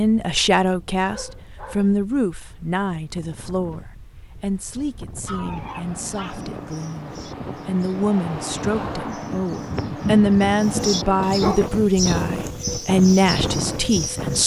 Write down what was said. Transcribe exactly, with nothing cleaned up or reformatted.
In a shadow cast from the roof nigh to the floor, and sleek it seemed, and soft it gleamed, and the woman stroked it o'er, and the man stood by with a brooding eye, and gnashed his teeth and